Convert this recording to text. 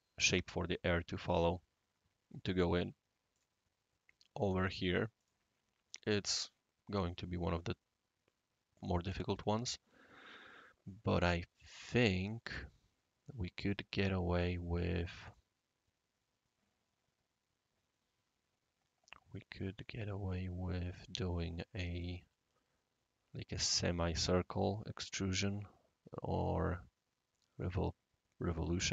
shape for the air to follow, to go in. Over here, it's going to be one of the more difficult ones, but I think we could get away with doing a semicircle extrusion or revolution.